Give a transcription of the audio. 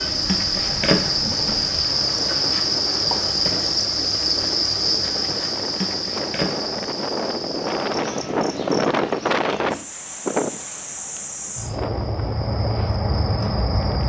(no speech)